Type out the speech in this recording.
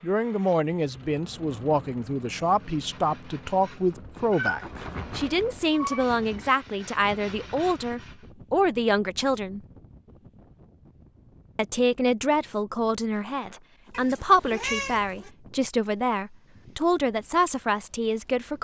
During the morning, as Bince was walking through the shop, he stopped to talk with Crowback. She didn't seem to belong exactly to either the older or the younger children. Had taken a dreadful cold in her head, and the poplar tree fairy, just over there, told her that sassafras tea is good for